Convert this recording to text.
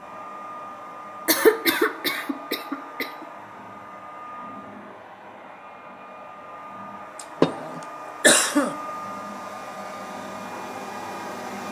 (no speech)